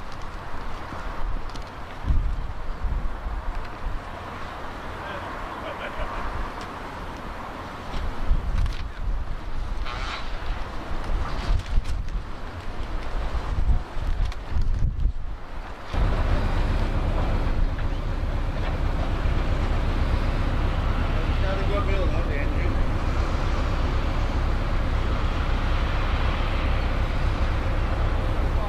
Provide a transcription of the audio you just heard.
(no speech)